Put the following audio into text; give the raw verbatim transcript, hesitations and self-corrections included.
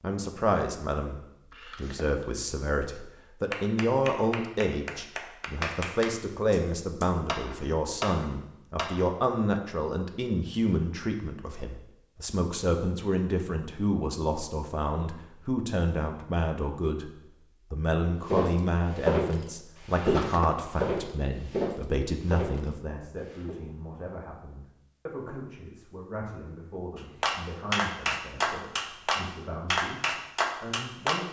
"I am surprised, madam," he observed with severity, "that in your old age you have the face to claim Mister Bounderby for your son, after your unnatural and inhuman treatment of him." The smoke serpents were indifferent who was lost or found, who turned out bad or good. The melancholy mad elephants, like the hard fat men, abated nothing of their set routine whatever happened. Several coaches were rattling before them, and behind them their foot, Mister Bounderby, and one of